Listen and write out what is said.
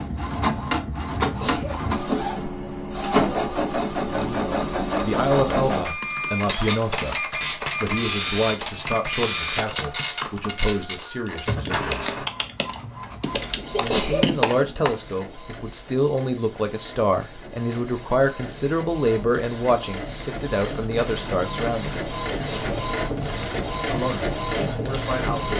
The Isle of Elba and La Pianosa, but he was obliged to stop short of the castle, which opposed a serious resistance. To maintain a large telescope, it would still only look like a star, and it would require considerable labor and watching to sift it out from the other stars surrounding it. A moment. Fortified outpost